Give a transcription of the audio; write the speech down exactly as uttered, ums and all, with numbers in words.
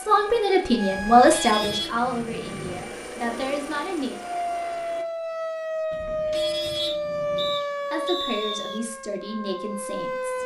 It's long been an opinion, well established all over India, that there is not a need, as the prayers of these sturdy, naked saints.